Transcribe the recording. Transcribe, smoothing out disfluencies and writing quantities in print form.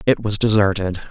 It was deserted.